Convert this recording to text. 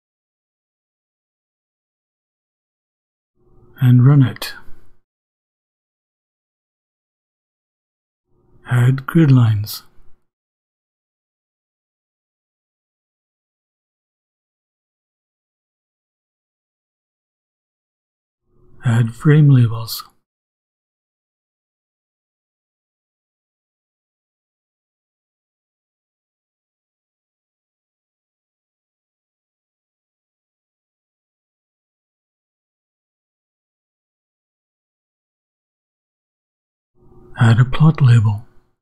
and run it. Add grid lines. Add frame labels. Add a plot label.